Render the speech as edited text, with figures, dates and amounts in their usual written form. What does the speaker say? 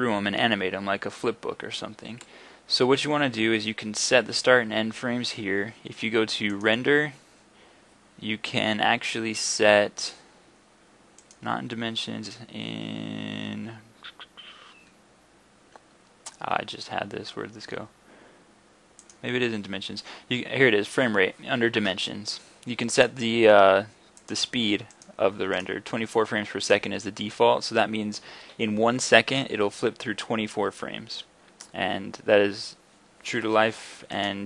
through them and animate them like a flip book or something. So what you want to do is you can set the start and end frames here. If you go to render, you can actually set, not in dimensions, in, I just had this, where did this go? Maybe it is in dimensions. Here it is, frame rate, under dimensions. You can set the speed of the render. 24 frames per second is the default, so that means in 1 second it'll flip through 24 frames. And that is true to life, and